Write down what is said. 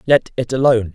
let it alone.